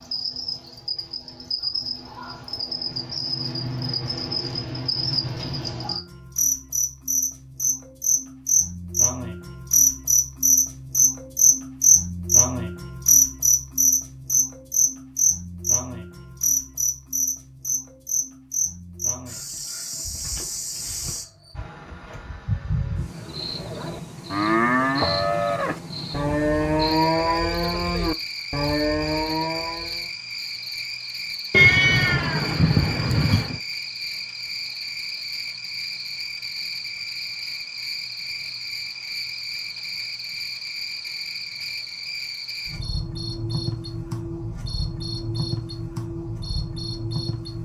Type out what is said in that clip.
(no speech)